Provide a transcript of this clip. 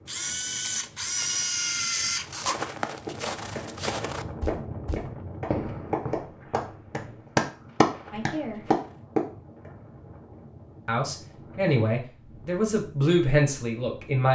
I hear. House. Anyway, there was a blue pencil-y look in my